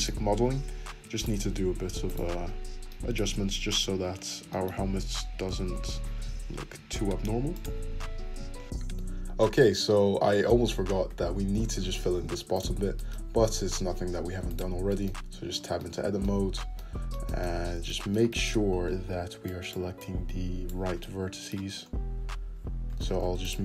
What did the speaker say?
basic modeling. Just need to do a bit of adjustments just so that our helmet doesn't look too abnormal. Okay, so I almost forgot that we need to just fill in this bottom bit, but it's nothing that we haven't done already. So just tab into edit mode and just make sure that we are selecting the right vertices. So I'll just